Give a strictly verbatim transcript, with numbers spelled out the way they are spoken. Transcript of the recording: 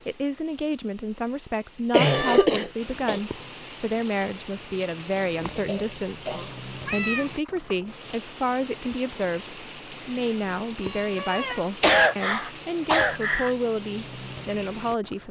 It is an engagement in some respects not passportly begun, for their marriage must be at a very uncertain distance, and even secrecy, as far as it can be observed, may now be very advisable, and, in gift for poor Willoughby, and an apology for